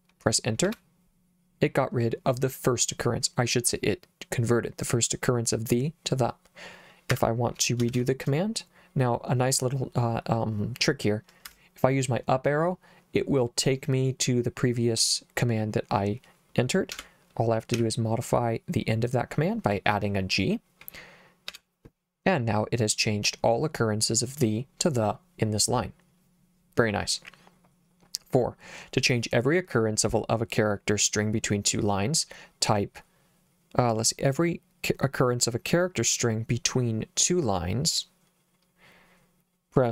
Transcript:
Press enter. It got rid of the first occurrence. I should say it converted the first occurrence of the to the. If I want to redo the command, now a nice little trick here. If I use my up arrow, it will take me to the previous command that I entered. All I have to do is modify the end of that command by adding a G. And now it has changed all occurrences of the to the in this line. Very nice. 4. To change every occurrence of a character string between two lines, type, let's see, every occurrence of a character string between two lines,